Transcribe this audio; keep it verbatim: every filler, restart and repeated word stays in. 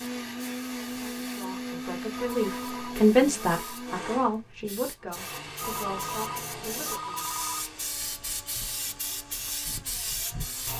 Well, in perfect relief, convinced that, after all, she would go, the girl stopped deliberately.